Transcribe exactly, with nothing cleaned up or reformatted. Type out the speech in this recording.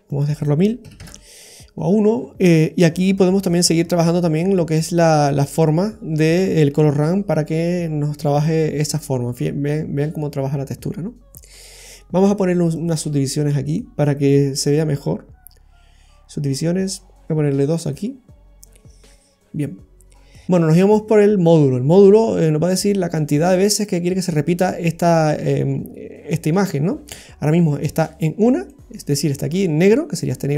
Vamos a dejarlo a mil o a uno. Eh, y aquí podemos también seguir trabajando también lo que es la, la forma del color ramp para que nos trabaje esa forma. Vean, vean cómo trabaja la textura, ¿no? Vamos a ponerle unas subdivisiones aquí para que se vea mejor. Subdivisiones, voy a ponerle dos aquí. Bien. Bueno, nos íbamos por el módulo. El módulo eh, nos va a decir la cantidad de veces que quiere que se repita esta, eh, esta imagen, ¿no? Ahora mismo está en una, es decir, está aquí en negro, que sería este negro